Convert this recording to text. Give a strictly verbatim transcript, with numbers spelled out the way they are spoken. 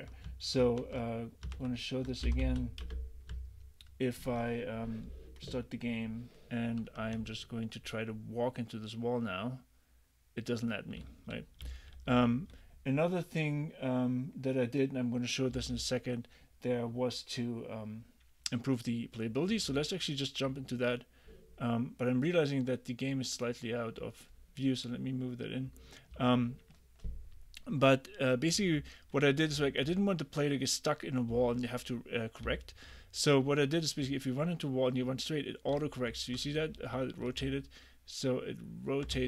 So uh, I want to show this again. If I um, start the game and I'm just going to try to walk into this wall now, it doesn't let me, right? Um, another thing um, that I did, and I'm going to show this in a second, there was to um, improve the playability. So let's actually just jump into that. Um, but I'm realizing that the game is slightly out of view, so let me move that in. Um, but uh, basically what I did is, like, I didn't want the player to get stuck in a wall and you have to uh, correct. So what I did is basically, if you run into a wall and you run straight, it auto corrects. So you see that, how it rotated? So it rotates